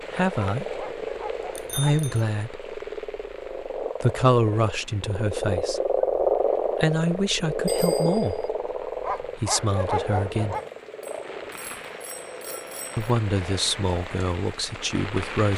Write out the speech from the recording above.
Have I? I am glad. The colour rushed into her face. And I wish I could help more. He smiled at her again. I wonder this small girl looks at you with rose